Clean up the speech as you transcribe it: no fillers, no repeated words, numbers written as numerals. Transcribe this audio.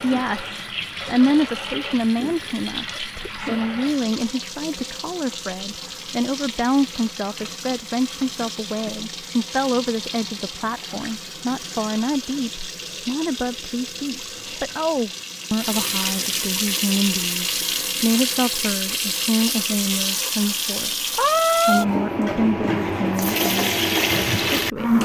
Yes, and then at the station a man came up, tiptoeing, reeling, and he tried to collar Fred, then overbalanced himself as Fred wrenched himself away, and fell over the edge of the platform, not far, not deep, not above 3 feet, but oh! More of a hive of busy human bees made itself heard as soon as they emerged from the forest, and the more open-boarded home was situated.